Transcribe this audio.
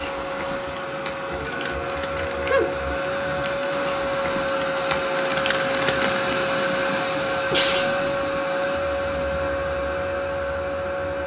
(no speech)